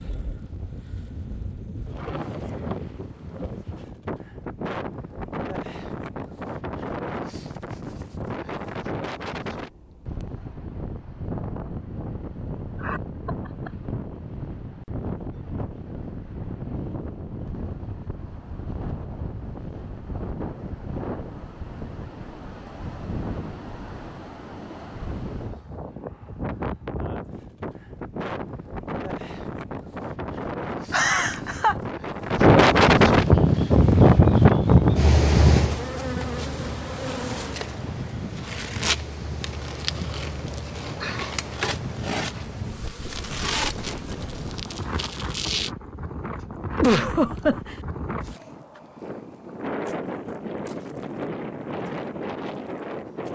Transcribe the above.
(no speech)